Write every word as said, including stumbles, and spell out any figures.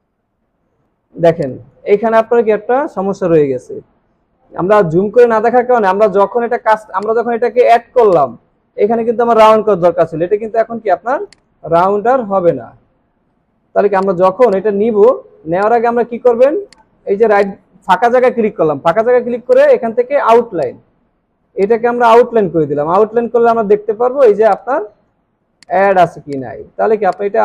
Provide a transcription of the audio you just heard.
দেখেন এখানে আপনার কি একটা সমস্যা রয়ে গেছে, আমরা জুম করে না দেখার কারণে আমরা যখন এটা কাজ আমরা যখন এটাকে অ্যাড করলাম এখানে কিন্তু আমার রাউন্ড করার দরকার ছিল, এটা কিন্তু এখন কি আপনার রাউন্ড আর হবে না। তাহলে কি আমরা যখন এটা নিব, নেওয়ার আগে আমরা কি করবেন, এই যে রাইট ফাঁকা জায়গায় ক্লিক করলাম, ফাঁকা জায়গায় ক্লিক করে এখান থেকে আউটলাইন, এটাকে আমরা আউটলাইন করে দিলাম। আউটলাইন করলে আমরা দেখতে পারবো এই যে আপনার অ্যাড আছে কি নাই। তাহলে কি আপনি এটা